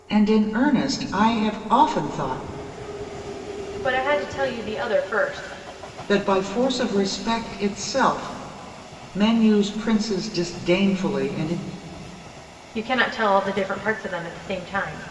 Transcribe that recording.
And in earnest, I have often thought, but I had to tell you the other first, that by force of respect itself, men use princes disdainfully and you cannot tell all the different parts of them at the same time.